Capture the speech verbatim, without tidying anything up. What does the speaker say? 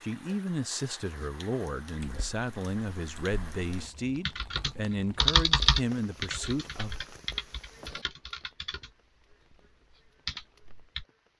She even assisted her lord in the saddling of his red bay steed and encouraged him in the pursuit of